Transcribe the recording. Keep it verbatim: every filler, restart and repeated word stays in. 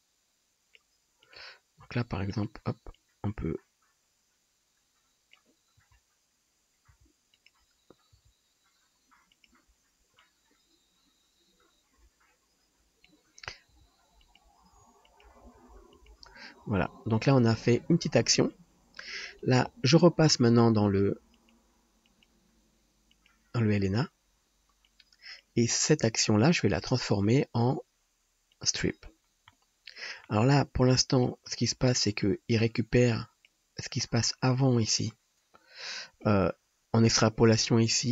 Donc là par exemple, hop, on peut voilà, donc là on a fait une petite action. Là je repasse maintenant dans le dans le Elena et cette action là je vais la transformer en strip. Alors là pour l'instant ce qui se passe c'est que il récupère ce qui se passe avant ici euh, en extrapolation ici